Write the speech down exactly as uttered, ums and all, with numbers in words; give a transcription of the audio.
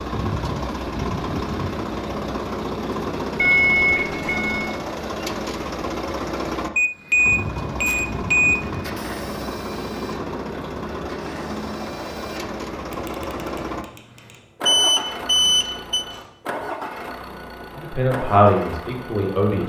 In a party is equally odious